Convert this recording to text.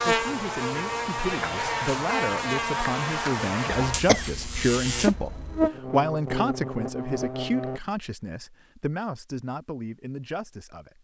Through his innate stupidities, the latter looks upon his revenge as justice, pure and simple; while in consequence of his acute consciousness, the mouse does not believe in the justice of it.